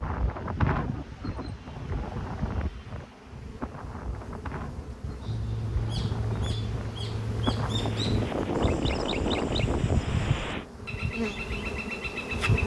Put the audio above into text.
(no speech)